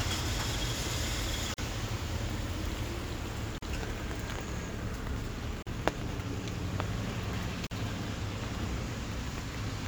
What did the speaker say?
(no speech)